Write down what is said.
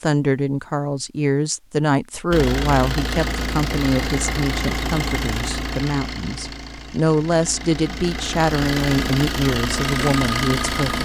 thundered in Carl's ears the night through while he kept the company of his ancient comforters, the mountains. No less did it beat shatteringly in the ears of the woman who had spoken